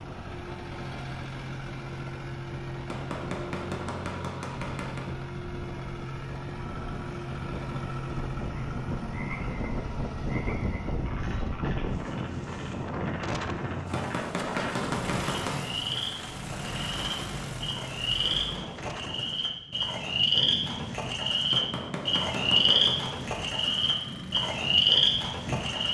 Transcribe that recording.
(no speech)